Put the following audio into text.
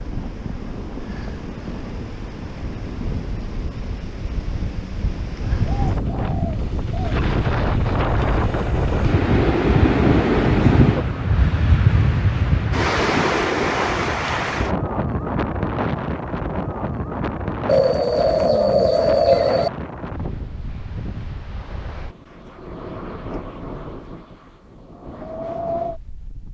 (no speech)